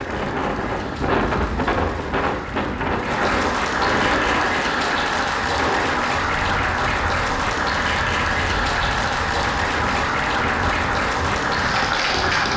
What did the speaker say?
(no speech)